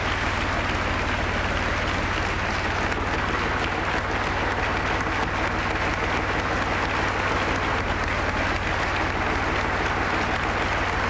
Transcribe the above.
(no speech)